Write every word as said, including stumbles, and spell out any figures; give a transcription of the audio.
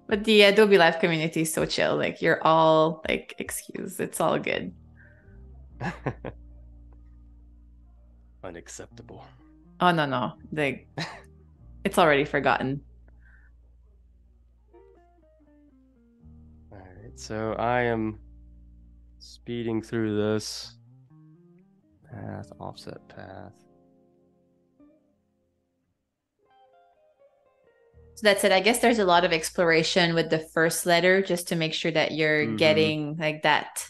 But the Adobe Live community is so chill. Like you're all like excused. It's all good. Unacceptable. Oh no no. Like it's already forgotten. Alright, so I am speeding through this. Path, offset path. So that's it. I guess there's a lot of exploration with the first letter just to make sure that you're mm-hmm. getting like that